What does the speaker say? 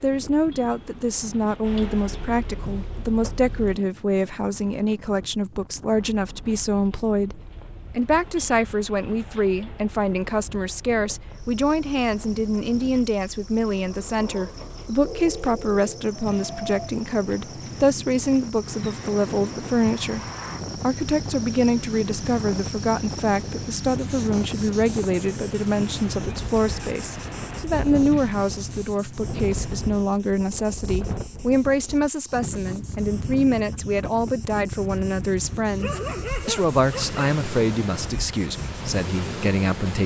There is no doubt that this is not only the most practical, but the most decorative way of housing any collection of books large enough to be so employed. And back to ciphers went we three, and finding customers scarce, we joined hands and did an Indian dance with Millie in the center. The bookcase proper rested upon this projecting cupboard, thus raising the books above the level of the furniture. Architects are beginning to rediscover the forgotten fact that the stud of a room should be regulated by the dimensions of its floor space, so that in the newer houses the dwarf bookcase is no longer a necessity. We embraced him as a specimen, and in 3 minutes we had all but died for one another as friends. "Miss Robarts, I am afraid you must excuse me," said he, getting up and taking